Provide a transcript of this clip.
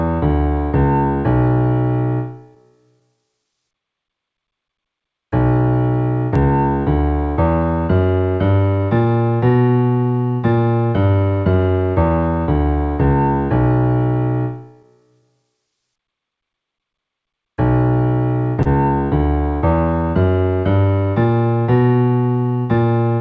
(no speech)